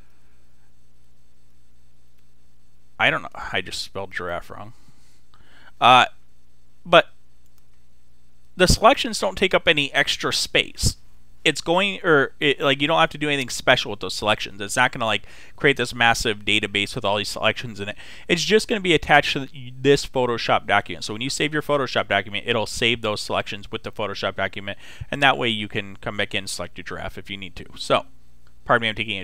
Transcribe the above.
I don't know. I just spelled giraffe wrong. But the selections don't take up any extra space. It's going, like, you don't have to do anything special with those selections. It's not going to like create this massive database with all these selections in it. It's just going to be attached to this Photoshop document. So when you save your Photoshop document, it'll save those selections with the Photoshop document, and that way you can come back in and select your giraffe if you need to. So, pardon me, I'm taking a